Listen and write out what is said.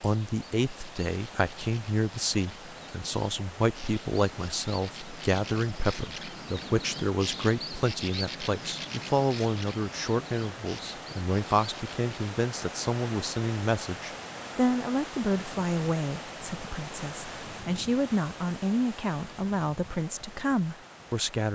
On the 8th day I came near the sea, and saw some white people like myself gathering pepper, of which there was great plenty in that place. We followed one another at short intervals, and Running Fox became convinced that some one was sending a message. "Then let the bird fly away," said the princess, and she would not on any account allow the prince to come. We were scattered